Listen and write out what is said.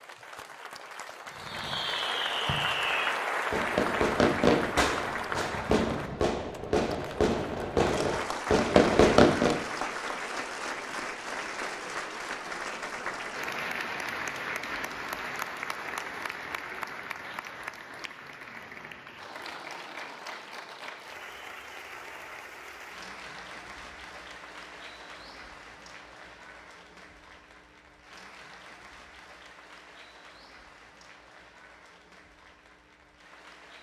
(no speech)